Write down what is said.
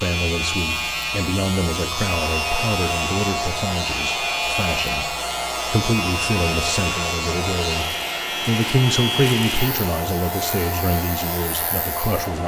family of suite, and beyond them was a crowd of powdered and glitter personages, fashioned, completely filling the center of the little building. Though the king so frequently patronized the local stage during these years that the crush was